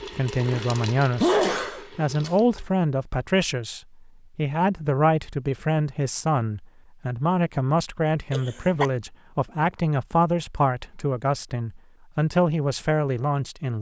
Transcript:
continued Romanianus, as an old friend of Patricius, he had the right to befriend his son, and Monica must grant him the privilege of acting a father's part to Augustine until he was fairly launched in